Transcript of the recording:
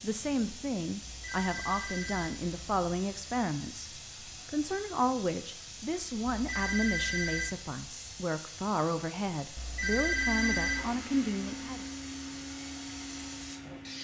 The same thing I have often done in the following experiments, concerning all which this one admonition may suffice. Work far overhead, build from without on a convenient height.